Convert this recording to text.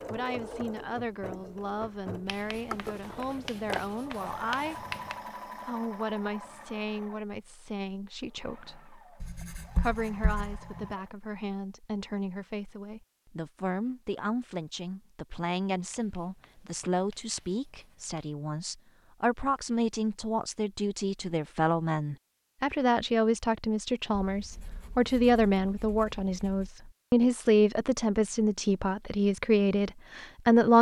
Would I have seen other girls love and marry and go to homes of their own while I... Oh, what am I saying? What am I saying? She choked, covering her eyes with the back of her hand and turning her face away. The firm, the unflinching, the plain and simple, the slow to speak, steady ones, are approximating towards their duty to their fellow men. After that, she always talked to Mr. Chalmers, or to the other man with a wart on his nose, in his sleeve at the tempest in the teapot that he has created, and that long